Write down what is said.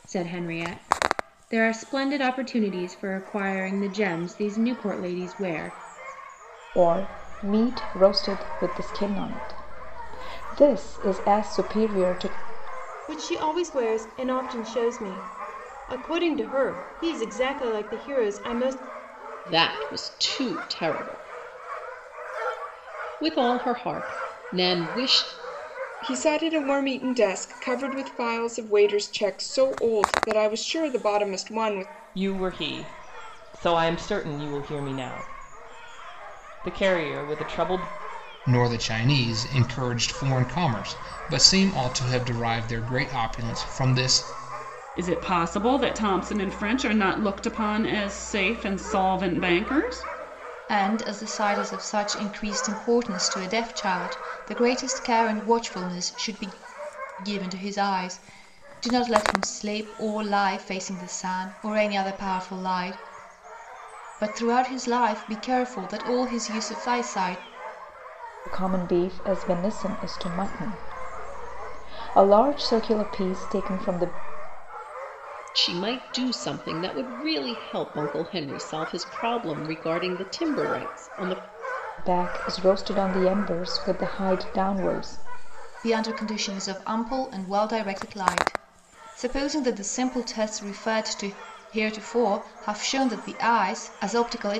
said Henriette. "There are splendid opportunities for acquiring the gems these Newport ladies wear." Or meat roasted with the skin on it. This is as superior to which she always wears and often shows me. According to her, he is exactly like the heroes I most... That was too terrible. With all her heart, Nan wished... He sat at a worm-eaten desk, covered with files of waiters' checks so old that I was sure the bottomest one was... You were he, so I am certain you will hear me now. The carrier, with a troubled... Nor the Chinese encouraged foreign commerce, but seem all to have derived their great opulence from this... Is it possible that Thompson and French are not looked upon as safe and solvent bankers? And as the sight is of such increased importance to a deaf child, the greatest care and watchfulness should be given to his eyes. Do not let him sleep or lie facing the sun or any other powerful light. But throughout his life be careful that all his use of eyesight... Common beef as venison is to mutton. A large circular piece taken from the... She might do something that would really help Uncle Henry solve his problem regarding the timber rights on the... Back is roasted on the embers with the hide downwards. Be under conditions of ample and well-directed light. Supposing that the simple tests referred to heretofore have shown that the eyes, as optical